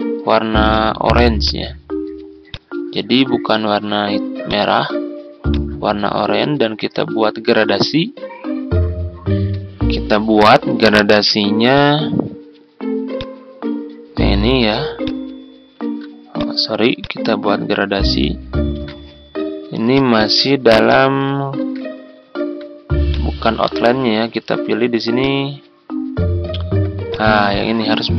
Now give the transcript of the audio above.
warna orange ya. Jadi bukan warna merah, warna oranye, dan kita buat gradasi. Kita buat gradasinya ini ya. Kita buat gradasi. Ini masih dalam, bukan outline-nya ya. Kita pilih di sini. Nah, yang ini harus